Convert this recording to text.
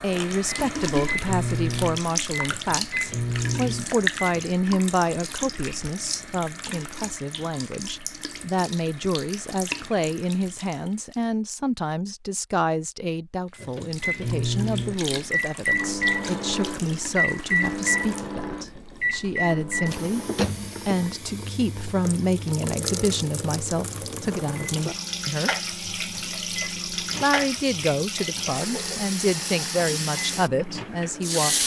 A respectable capacity for marshalling facts was fortified in him by a copiousness of impressive language that made juries as clay in his hands and sometimes disguised a doubtful interpretation of the rules of evidence. It shook me so to have to speak of that, she added simply, and to keep from making an exhibition of myself took it out of me. Her? Larry did go to the club and did think very much of it as he walked